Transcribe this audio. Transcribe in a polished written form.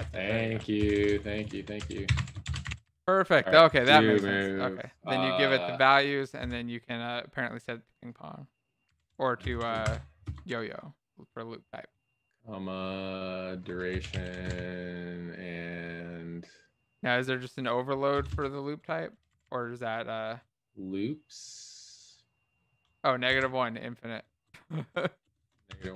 Thank you. Perfect. Right, okay, that makes sense. Okay, then you give it the values, and then you can apparently set it to ping pong, or to yo-yo for loop type. Duration and. Now, is there just an overload for the loop type, or is that loops? Oh, -1, infinite.